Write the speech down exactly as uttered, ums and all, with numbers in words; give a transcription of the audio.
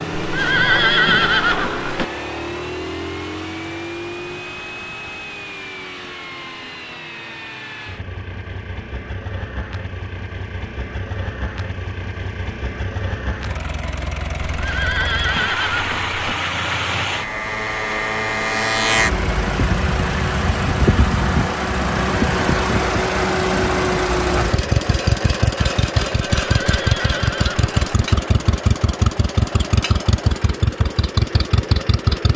(no speech)